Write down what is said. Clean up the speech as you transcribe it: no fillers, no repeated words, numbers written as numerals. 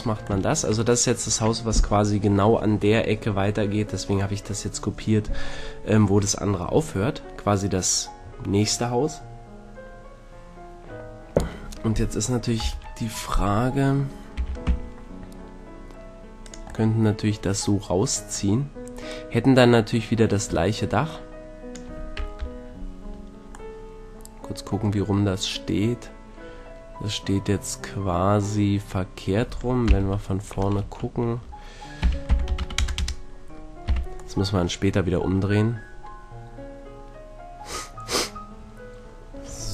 macht man das. Also das ist jetzt das Haus, was quasi genau an der Ecke weitergeht, deswegen habe ich das jetzt kopiert, wo das andere aufhört, quasi das nächste Haus. Und jetzt ist natürlich die Frage, wir könnten natürlich das so rausziehen, hätten dann natürlich wieder das gleiche Dach. Kurz gucken, wie rum das steht. Das steht jetzt quasi verkehrt rum, wenn wir von vorne gucken. Das müssen wir dann später wieder umdrehen.